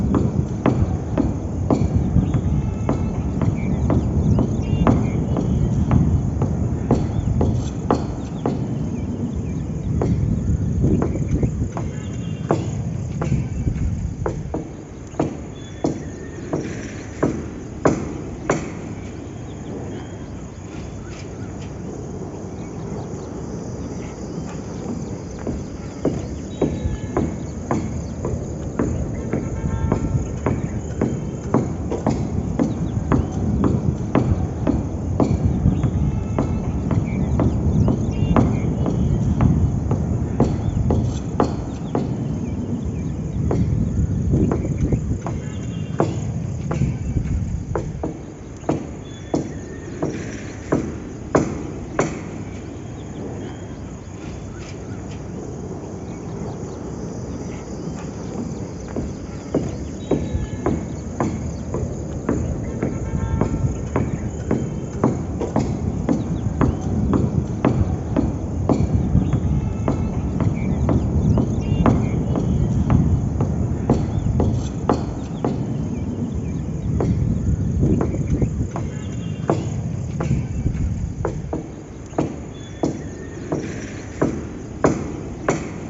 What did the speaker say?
(no speech)